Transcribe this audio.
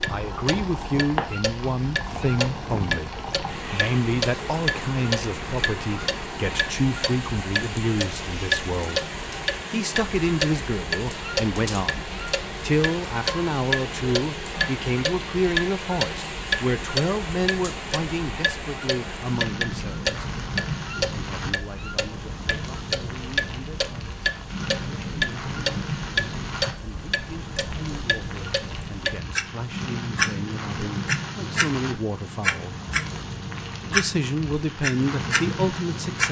I agree with you in one thing only, namely that all kinds of property get too frequently abused in this world. He stuck it into his girdle and went on, till after an hour or two he came to a clearing in the forest, where 12 men were fighting desperately among themselves. The avenue lighted on the rocks beneath and their targets. Just then one of them rushed forward and leaped into the boiling water and began splashing and playing about in it like so many waterfowl. The decision will depend the ultimate success